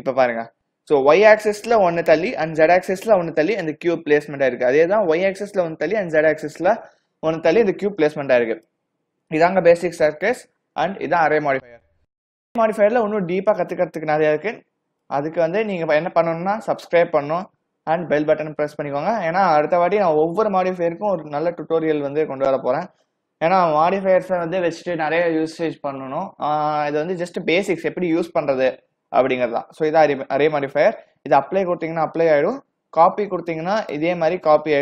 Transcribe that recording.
இப்போ பாருங்க. So Y ஆக்சிஸில் ஒன்று தள்ளி அண்ட் ஜெட் ஆக்சிஸில் ஒன்று தள்ளி அந்த கியூப் பிளேஸ்மெண்ட் ஆயிருக்கு. அதே தான் ஒய் ஆக்சிஸில் ஒன்று தள்ளி அண்ட் ஜெட் ஆக்சிஸில் ஒன்று தள்ளி இந்த கியூப் பிளேஸ்மெண்ட் ஆயிருக்கு. இதாங்க பேசிக் சர்ஃபேஸ் அண்ட் இதான் அரே மாடிஃபையர். மாடிஃபையரில் இன்னும் டீப்பாக கற்றுக்கிறதுக்கு நிறையா இருக்குது. அதுக்கு வந்து நீங்கள் என்ன பண்ணணும்னா சப்ஸ்கிரைப் பண்ணணும் அண்ட் பெல் பட்டன் ப்ரெஸ் பண்ணிக்கோங்க. ஏன்னா அடுத்த வாட்டி நான் ஒவ்வொரு மாடிஃபையருக்கும் ஒரு நல்ல டுட்டோரியல் வந்து கொண்டு வர போகிறேன். ஏன்னா மாடிஃபையர்ஸை வந்து வச்சுட்டு நிறைய யூசேஜ் பண்ணணும். இது வந்து ஜஸ்ட் பேசிக்ஸ் எப்படி யூஸ் பண்ணுறது அப்படிங்கிறது தான். ஸோ இதான் அரே மாடிஃபையர். இது அப்ளை கொடுத்தீங்கன்னா அப்ளை ஆகிடும், காப்பி கொடுத்தீங்கன்னா இதே மாதிரி காப்பி ஆகிடும்.